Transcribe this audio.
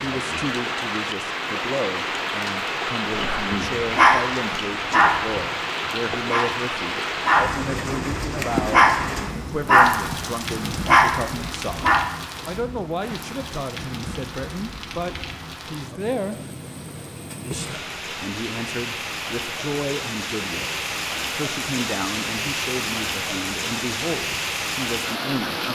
He was too weak to resist the blow, and tumbling from the chair fell limply to the floor, where he lay at her feet, alternately weeping aloud and quivering with drunken, intercutting sobs. I don't know why you should have thought of him, said Breton, but he's there. And he answered with joy and goodwill. So she came down, and he showed me her hand, and behold, she was an angel.